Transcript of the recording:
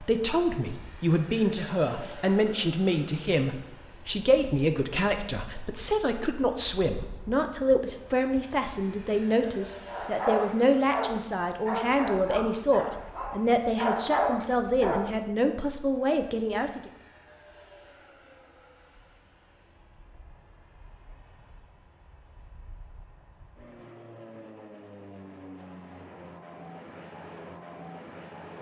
They told me you had been to her, and mentioned me to him. She gave me a good character, but said I could not swim. Not till it was firmly fastened did they notice that there was no latch inside or handle of any sort, and that they had shut themselves in and had no possible way of getting out again.